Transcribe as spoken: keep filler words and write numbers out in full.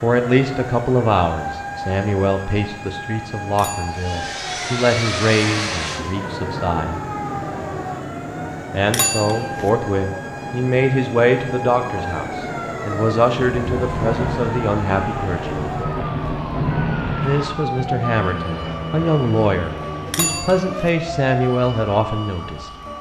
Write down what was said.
For at least a couple of hours, Samuel paced the streets of Lockernville to let his rage and grief subside. And so, forthwith, he made his way to the doctor's house, and was ushered into the presence of the unhappy clergyman. This was Mister Hammerton, a young lawyer, whose pleasant face Samuel had often noticed.